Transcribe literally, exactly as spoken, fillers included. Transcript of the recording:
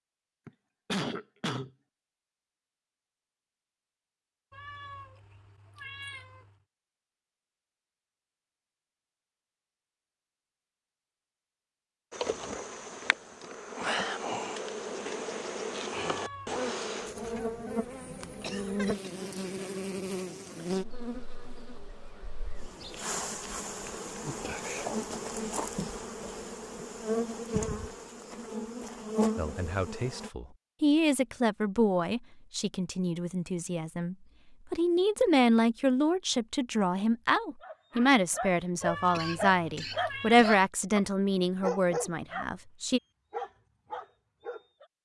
Oh, and how tasteful. He is a clever boy, she continued with enthusiasm. But he needs a man like your lordship to draw him out. He might have spared himself all anxiety, whatever accidental meaning her words might have. She